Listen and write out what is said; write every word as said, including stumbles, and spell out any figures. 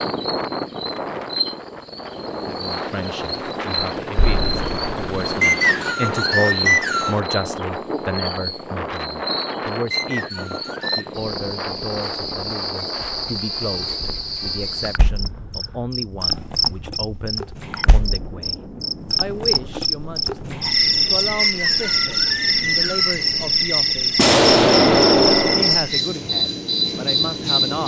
Having friendship, you have a feelings towards me, and to call you more justly than ever, my honey. Towards evening, we ordered the doors of the Louvre to be closed, with the exception of only one, which opened on the quay. I wish, your Majesty, to allow me assistance in the labors of the office. He has a good head, but I must have an eye.